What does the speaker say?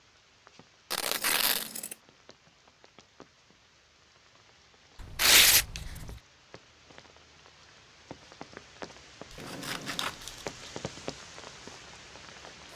(no speech)